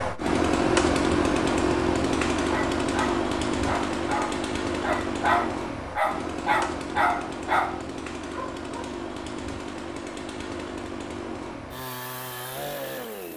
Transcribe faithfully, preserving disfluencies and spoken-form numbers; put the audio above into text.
(no speech)